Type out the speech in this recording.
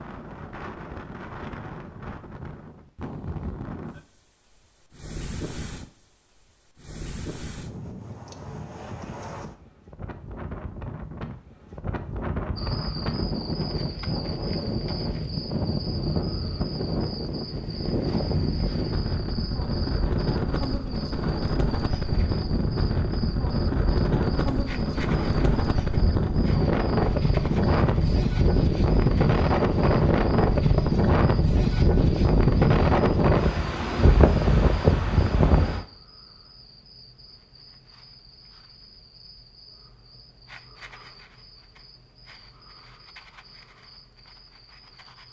(no speech)